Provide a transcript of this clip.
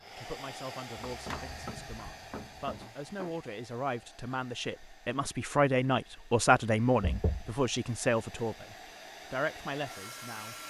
to put myself under Lord St. Vincent's command. But as no order is arrived to man the ship, it must be Friday night or Saturday morning before she can sail for Torbay. Direct my letters now